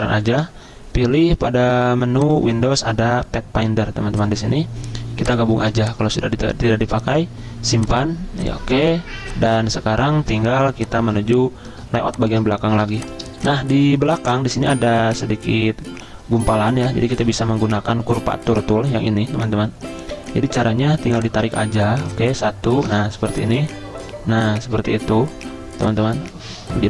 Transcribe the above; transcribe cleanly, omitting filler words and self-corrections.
aja, pilih pada menu Windows ada Pathfinder teman-teman. Di sini kita gabung aja. Kalau sudah tidak dipakai, simpan ya, oke. Dan sekarang tinggal kita menuju layout bagian belakang lagi. Nah, di belakang di sini ada sedikit gumpalan ya, jadi kita bisa menggunakan curvature tool yang ini teman-teman. Jadi caranya tinggal ditarik aja, oke, satu. Nah, seperti ini. Nah, seperti itu teman-teman.